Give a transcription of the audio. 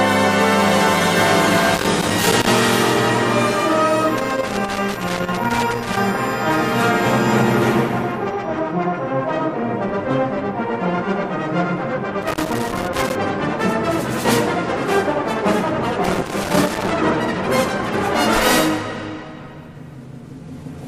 (no speech)